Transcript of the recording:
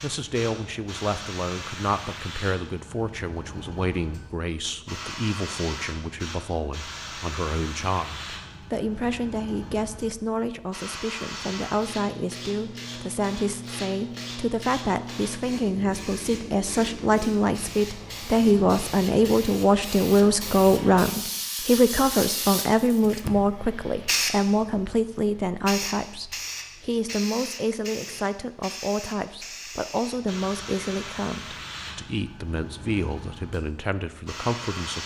Mrs. Dale, when she was left alone, could not but compare the good fortune which was awaiting Grace with the evil fortune which had befallen on her own child. The impression that he gets his knowledge or suspicion from the outside is due, the scientists say, to the fact that his thinking has proceeded at such lightning-like speed that he was unable to watch the wheels go round. He recovers from every mood more quickly and more completely than other types. He is the most easily excited of all types, but also the most easily calmed. To eat the minced veal that had been intended for the comfort and support